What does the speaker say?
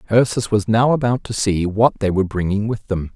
Ursus was now about to see what they were bringing with them.